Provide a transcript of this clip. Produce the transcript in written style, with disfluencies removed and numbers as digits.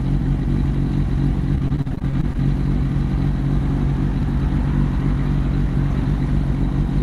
(no speech)